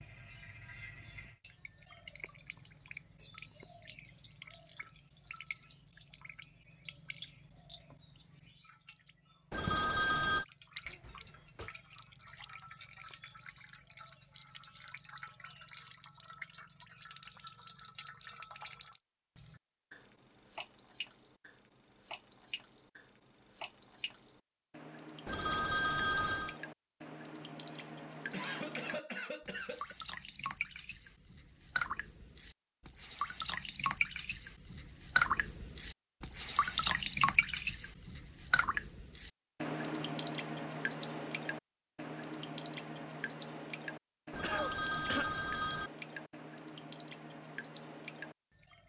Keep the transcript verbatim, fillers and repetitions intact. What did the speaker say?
(no speech)